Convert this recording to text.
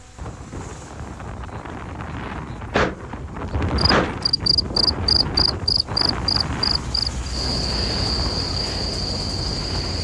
(no speech)